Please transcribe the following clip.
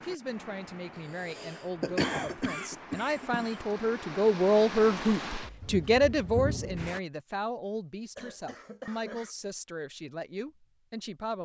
She's been trying to make me marry an old goat of a prince, and I finally told her to go whirl her hoop, to get a divorce and marry the foul old beast herself, Michael's sister, if she'd let you, and she probably